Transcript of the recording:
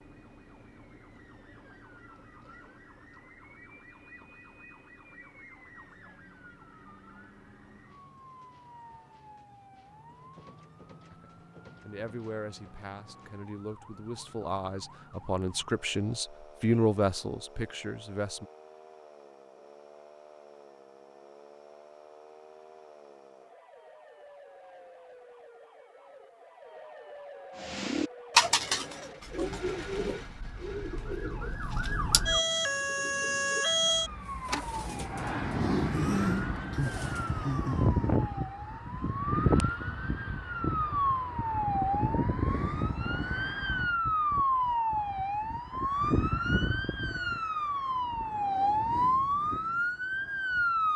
And everywhere as he passed, Kennedy looked with wistful eyes upon inscriptions, funeral vessels, pictures, vestments.